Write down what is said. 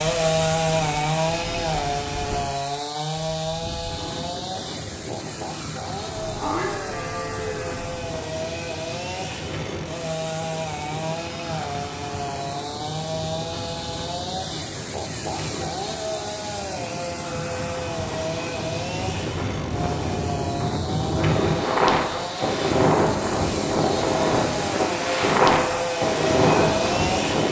(no speech)